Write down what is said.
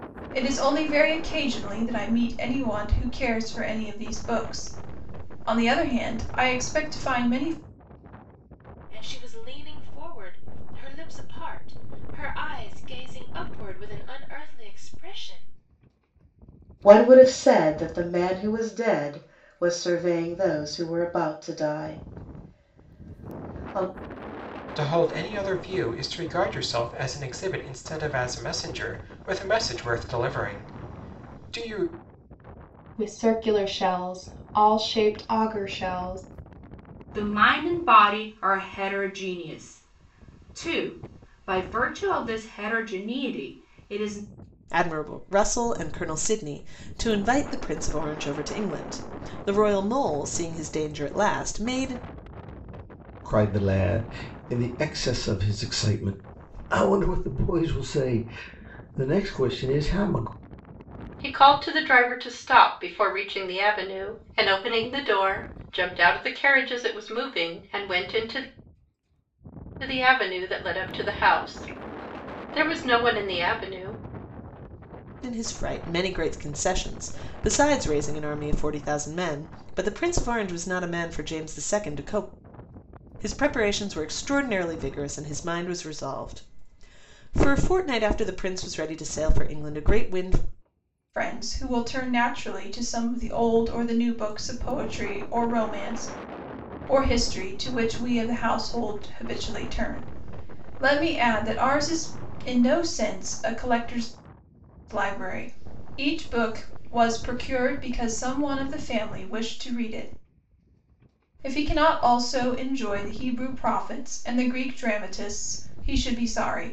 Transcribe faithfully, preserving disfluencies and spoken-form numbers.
It is only very occasionally that I meet anyone who cares for any of these books. On the other hand, I expect to find many... And she was leaning forward, her lips apart, her eyes gazing upward with an unearthly expression. One would have said that the man who was dead was surveying those who were about to die. Um, to hold any other view is to regard yourself as an exhibit instead of as a messenger with a message worth delivering. Do you... With circular shells, all shaped auger shells. The mind and body are heterogeneous. Two, by virtue of this heterogeneity, it is Admiral Russell and Colonel Sidney to invite the Prince of Orange over to England. The Royal Mole, seeing his danger at last, made... cried the lad, in the excess of his excitement. I wonder what the boys will say. The next question is, how am I... He called to the driver to stop before reaching the avenue, and opening the door, jumped out of the carriage as it was moving, and went into the avenue that led up to the house. There was no one in the avenue. In his fright many great concessions, besides raising an army of forty thousand men, but the Prince of Orange was not a man for James the Second to cope. His preparations were extraordinarily vigorous, and his mind was resolved. For a fortnight after the Prince was ready to sail for England, a great wind... Friends who will turn naturally to some of the old or the new books of poetry or romance or history to which we of the household habitually turn. Let me add that ours is in no sense a collector's library. Each book was procured because some one of the family wished to read it. If he cannot also enjoy the Hebrew prophets and the Greek dramatists, he should be sorry.